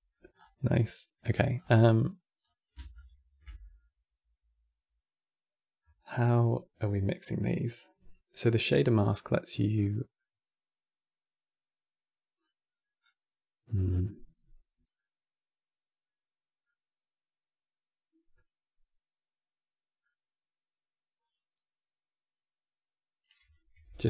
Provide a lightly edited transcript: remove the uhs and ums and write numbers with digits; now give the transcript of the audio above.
Nice. Okay. How are we mixing these? So the shader mask lets you